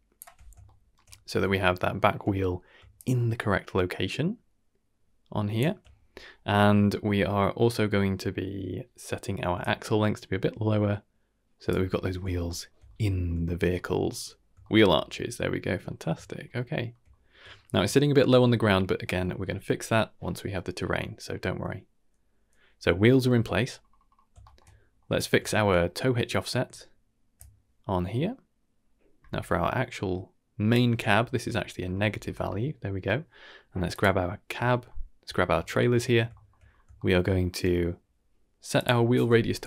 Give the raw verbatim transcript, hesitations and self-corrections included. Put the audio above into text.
so that we have that back wheel in the correct location on here. And we are also going to be setting our axle lengths to be a bit lower so that we've got those wheels in the vehicle's wheel arches. There we go, fantastic, okay. Now it's sitting a bit low on the ground, but again, we're going to fix that once we have the terrain, so don't worry. So wheels are in place. Let's fix our tow hitch offset on here. Now for our actual main cab, this is actually a negative value, there we go. And let's grab our cab, let's grab our trailers here. We are going to set our wheel radius to